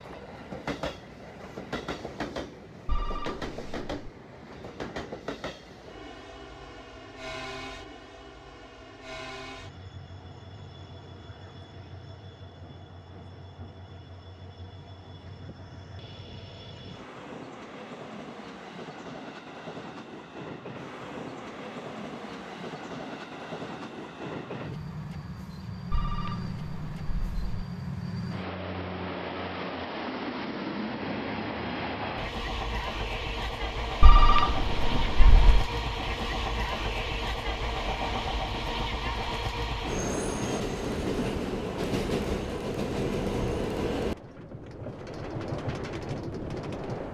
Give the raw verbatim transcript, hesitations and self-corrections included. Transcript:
(no speech)